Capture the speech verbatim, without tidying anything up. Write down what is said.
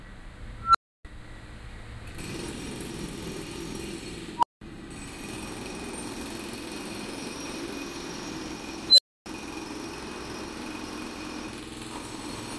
(no speech)